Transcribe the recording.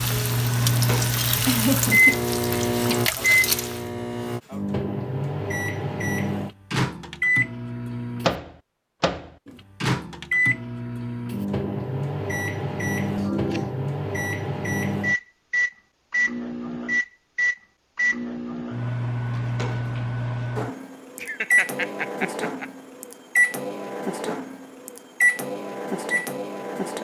Let's do it.